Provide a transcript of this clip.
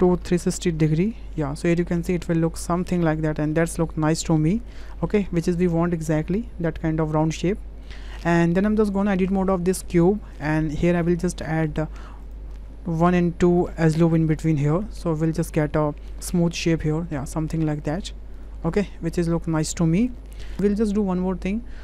to 360 degree. Yeah, so here you can see it will look something like that, and that's look nice to me. Okay, which is we want exactly that kind of round shape. And then I'm just gonna edit mode of this cube, and here I will just add 1 and 2 as loop in between here, so we'll just get a smooth shape here. Yeah, something like that. Okay, which is look nice to me. We'll just do one more thing.